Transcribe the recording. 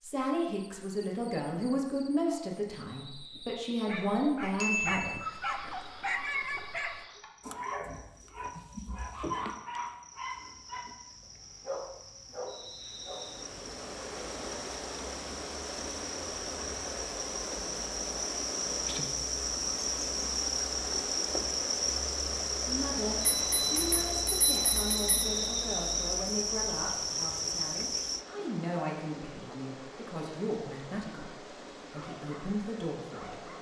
Sally Hicks was a little girl who was good most of the time, but she had one bad habit. Mother, you must forget how naughty the little girls were when they grow up, asked Sally. I know I can tell you, because you're mathematical. And he opened the door for her.